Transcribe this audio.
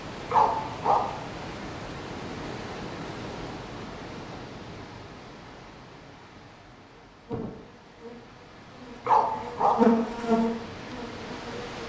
(no speech)